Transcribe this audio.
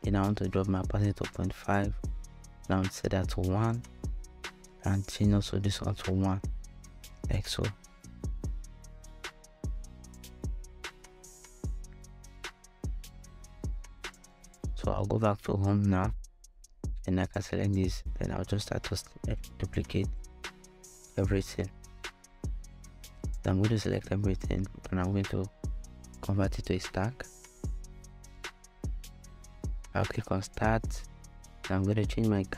Then I want to drop my opacity to 0.5. Now I want to set that to 1 and change also this one to 1, like so. So I'll go back to home now, and I can select this. Then I'll just start to duplicate everything. Then I'm going to select everything, and I'm going to convert it to a stack. I'll click on start. Now I'm going to change my